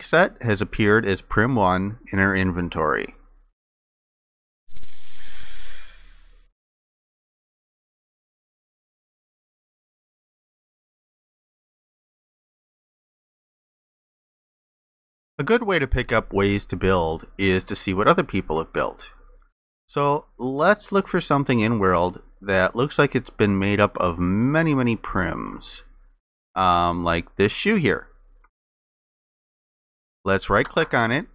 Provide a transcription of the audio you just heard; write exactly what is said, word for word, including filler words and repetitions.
set has appeared as Prim one in our inventory. A good way to pick up ways to build is to see what other people have built. So let's look for something in world that looks like it's been made up of many, many prims. Um, like this shoe here. Let's right click on it